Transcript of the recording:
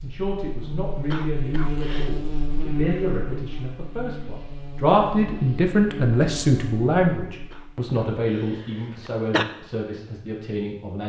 In short, it was not really unusual at all. It merely a repetition of the first plot, drafted in different and less suitable language. Was not available even for so early service as the obtaining of an